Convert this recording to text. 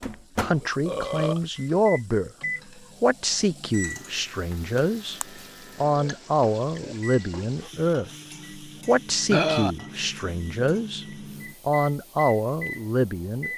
country claims your birth. What seek you, strangers, on our Libyan earth? What seek you, strangers, on our Libyan